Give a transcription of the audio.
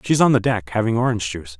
She's on the deck having orange juice.